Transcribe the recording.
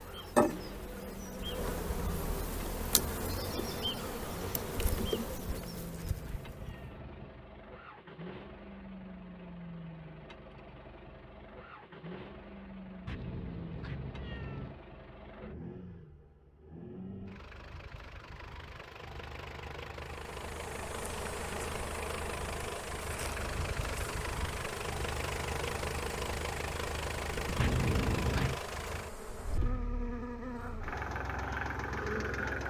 (no speech)